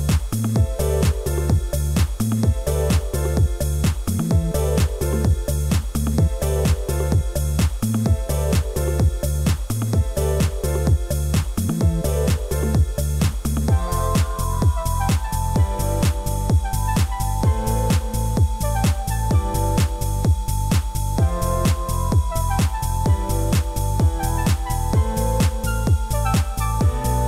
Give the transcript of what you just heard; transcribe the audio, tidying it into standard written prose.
(no speech)